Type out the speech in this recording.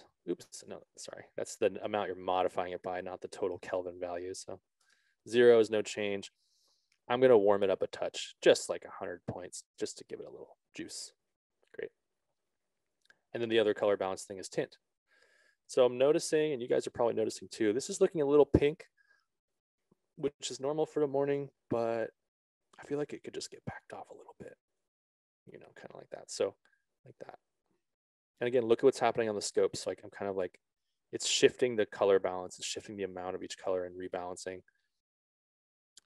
oops, no, sorry. That's the amount you're modifying it by, not the total Kelvin value. So 0 is no change. I'm going to warm it up a touch, just like 100 points, just to give it a little juice. Great. And then the other color balance thing is tint. So I'm noticing, and you guys are probably noticing too, this is looking a little pink, which is normal for the morning, but I feel like it could just get backed off a little bit, you know, kind of like that. So like that. And again, look at what's happening on the scope. So like I'm kind of like, it's shifting the color balance, it's shifting the amount of each color and rebalancing.